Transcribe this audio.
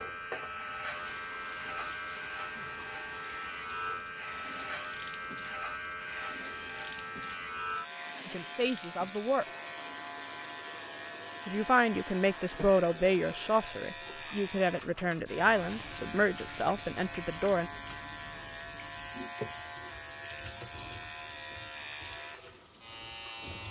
Phases of the work. If you find you can make this boat obey your sorcery, you could have it return to the island, submerge itself, and enter the door.